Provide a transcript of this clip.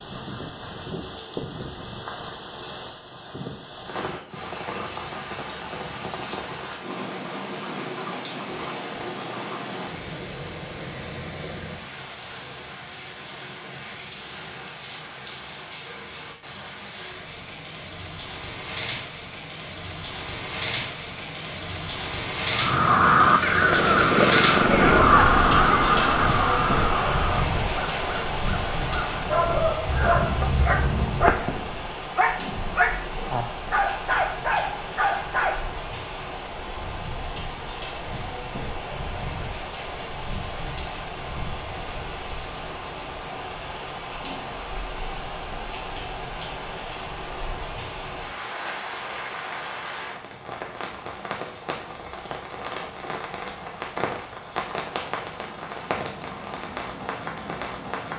(no speech)